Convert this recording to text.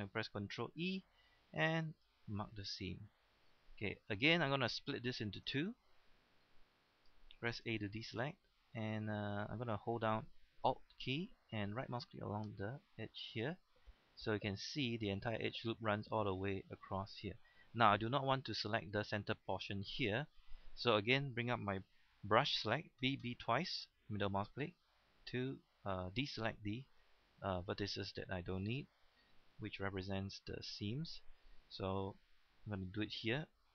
I press Ctrl E and mark the seam. Okay, again I'm going to split this into two. Press A to deselect, and I'm going to hold down Alt key and right mouse click along the edge here, so you can see the entire edge loop runs all the way across here. Now I do not want to select the center portion here, so again bring up my brush select, BB twice, middle mouse click to deselect the vertices that I don't need, which represents the seams. So I'm going to do it here.